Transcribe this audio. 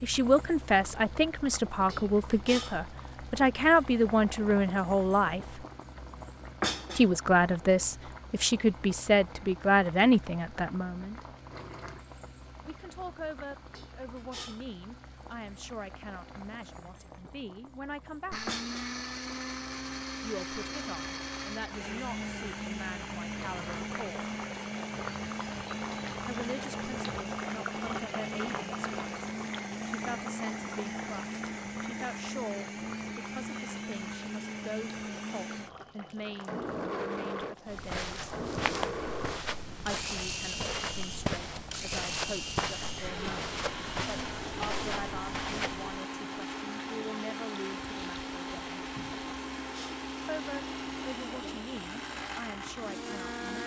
If she will confess, I think Mr. Parker will forgive her, but I cannot be the one to ruin her whole life." He was glad of this, if she could be said to be glad of anything at that moment. "We can talk over what you mean. I am sure I cannot imagine what it can be when I come back." "You are putting it on, and that does not suit a man of my caliber at all." Her religious principles did not come to her aid in this crisis. She felt a sense of being crushed. She felt sure that because of this thing she must go halt and maimed for the remainder of her days. "I see you cannot put the thing straight, as I had hoped just for a moment. But after I've asked you 1 or 2 questions we will never allude to the matter again." Over what you mean, I am sure I cannot imagine."